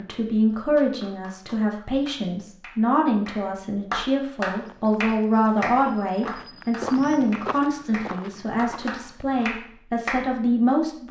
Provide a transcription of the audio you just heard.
to be encouraging us to have patience, nodding to us in a cheerful, although rather odd way, and smiling constantly so as to display a set of the most